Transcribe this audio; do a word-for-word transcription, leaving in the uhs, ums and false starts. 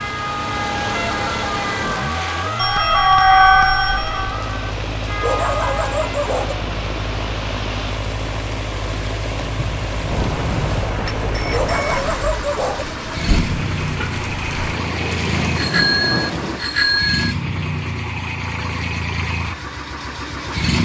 (no speech)